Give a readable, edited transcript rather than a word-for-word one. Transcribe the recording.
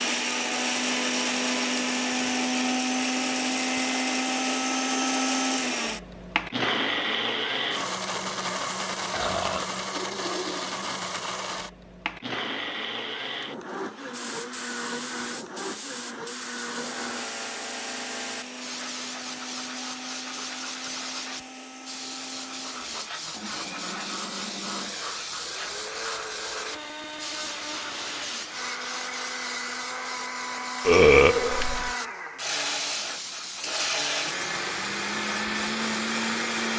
(no speech)